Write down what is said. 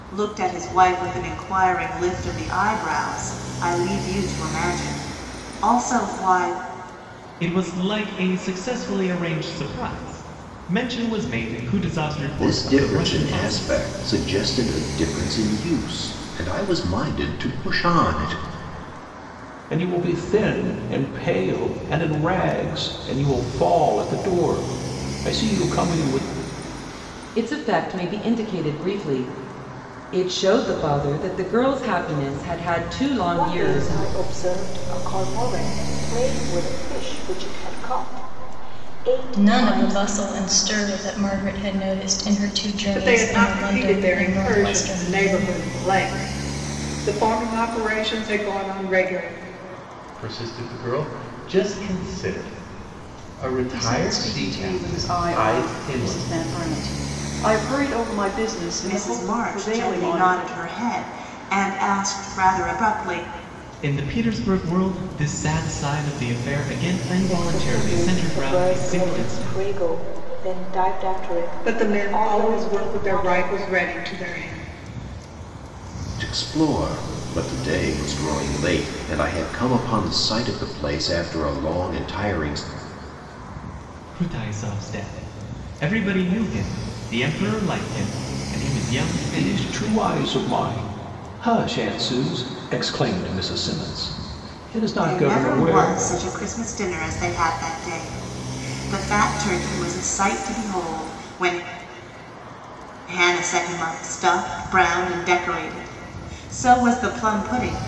looked at his wife with an inquiring lift of the eyebrows. I leave you to imagine. Also, why? It was like a successfully arranged surprise. Mention was made in Kutuzov's report. This difference in aspect suggested a difference in use, and I was minded to push on it. And you will be thin and pale and in rags, and you will fall at the door. I see you coming with... Its effect may be indicated briefly. It showed the father that the girl's happiness had had 2 long years. I observed a cormorant playing with a fish which it had caught. None of the bustle and stir that Margaret had noticed in her 2 journeys. But they had not completed their incursion in the neighborhood of Lane. The farming operations had gone on regularly. Persisted the girl. Just consider. A retired sea captain eyes inland. I hurried over my business in Mrs. March gently nodded her head and asked rather abruptly, in the Petersburg world, this sad side of the affair again involuntarily centered around a single incident. Then dived after it. But the men always work with their rifles ready to their hand. To explore, but the day was growing late, and I had come upon the site of the place after a long and tiring... Kutuzov's death. Everybody knew him. The Emperor liked him, and he was young and these 2 eyes of mine. Hush, Aunt Suze, exclaimed Mrs. Simmons. It is not going away. There never was such a Christmas dinner as they had that day. The fat turkey was a sight to behold when Hannah set him up, stuffed, browned, and decorated. So was the plum pudding,